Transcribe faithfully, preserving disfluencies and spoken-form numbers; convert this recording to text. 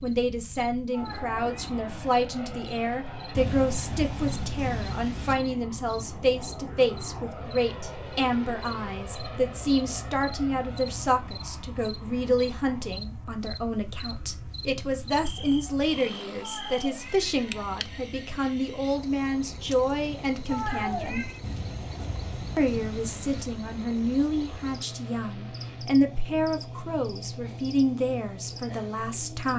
When they descend in crowds from their flight into the air, they grow stiff with terror on finding themselves face to face with great amber eyes that seem starting out of their sockets to go greedily hunting on their own account. It was thus in his later years that his fishing rod had become the old man's joy and companion. The carrier was sitting on her newly hatched young, and the pair of crows were feeding theirs for the last time.